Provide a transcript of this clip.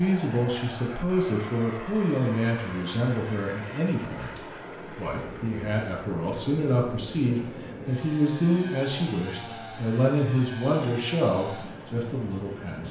feasible she supposed it for a poor young man to resemble her at any point. But he had, after all, soon enough perceived that he was doing as she wished by letting his wonder show just a little at